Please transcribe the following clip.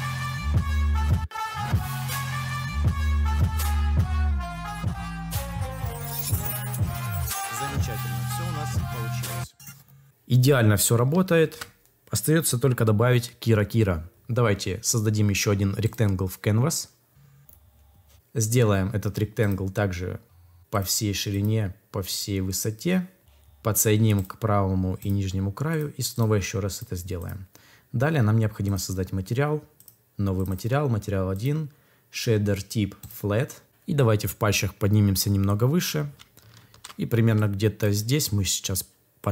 Замечательно, все у нас получилось. Идеально все работает. Остается только добавить Kira. Давайте создадим еще один ректангл в Canvas. Сделаем этот ректангл также по всей ширине, по всей высоте. Подсоединим к правому и нижнему краю и снова еще раз это сделаем. Далее нам необходимо создать материал. Новый материал, материал 1, Shader Tip Flat. И давайте в патчах поднимемся немного выше. И примерно где-то здесь мы сейчас